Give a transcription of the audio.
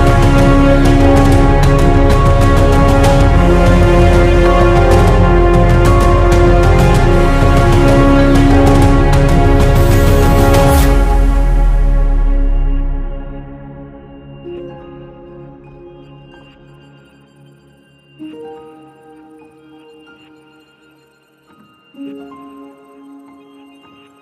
(no speech)